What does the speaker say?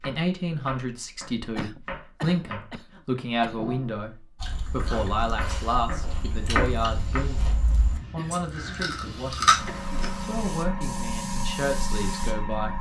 In 1862, Lincoln, looking out of a window, before lilacs last in the dooryard bloom, on one of the streets of Washington, saw a working man in shirt sleeves go by.